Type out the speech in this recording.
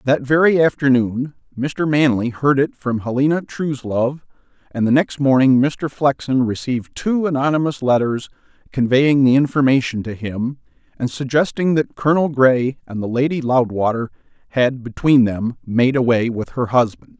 That very afternoon, Mr. Manley heard it from Helena Truslove, and the next morning Mr. Flexen received 2 anonymous letters conveying the information to him and suggesting that Colonel Grey and the Lady Loudwater had, between them, made away with her husband.